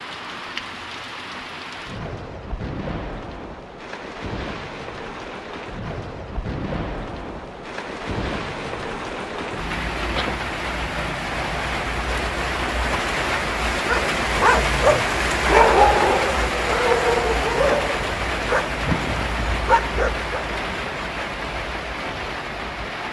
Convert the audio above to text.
(no speech)